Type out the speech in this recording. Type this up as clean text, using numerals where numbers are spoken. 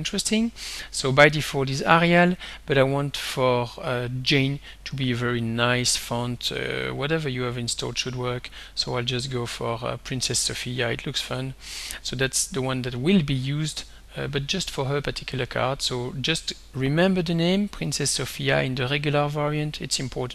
interesting. So by default is Arial, but I want for Jane to be a very nice font. Whatever you have installed should work, so I'll just go for Princess Sophia. It looks fun, so that's the one that will be used, but just for her particular card. So just remember the name Princess Sophia in the regular variant. It's important.